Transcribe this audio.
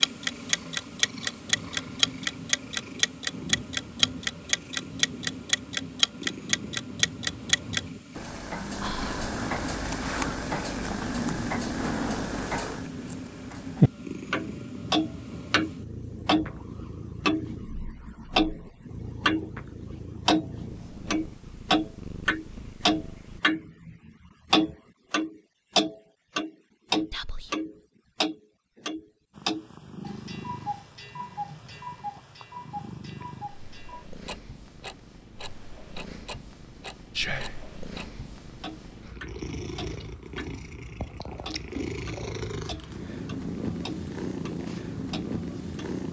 (no speech)